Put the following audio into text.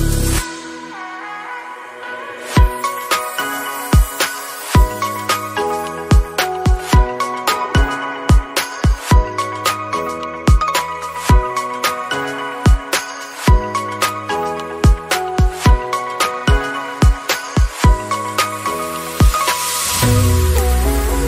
(no speech)